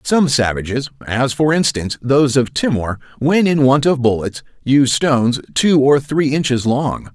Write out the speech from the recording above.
Some savages, as for instance those of Timor, when in want of bullets, use stones 2 or 3 inches long.